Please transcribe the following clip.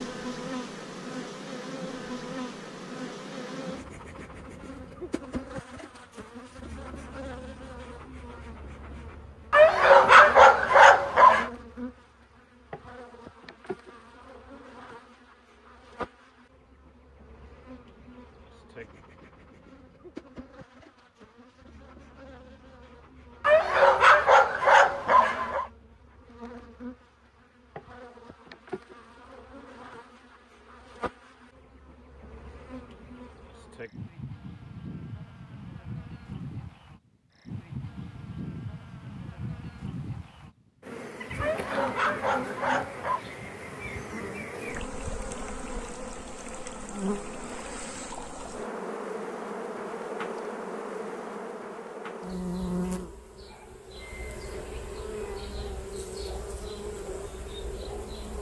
(no speech)